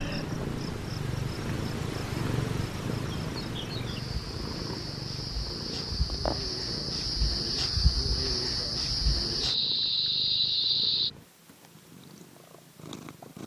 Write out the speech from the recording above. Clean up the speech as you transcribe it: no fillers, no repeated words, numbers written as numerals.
(no speech)